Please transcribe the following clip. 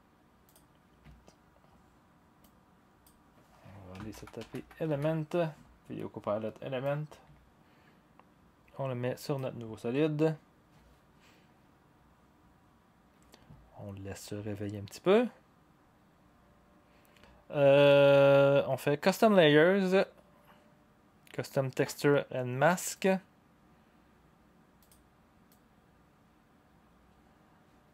On dit ça taper Element, Video Copilot Element. On le met sur notre nouveau solide. On le laisse se réveiller un petit peu. On fait Custom Layers, Custom Texture and Mask.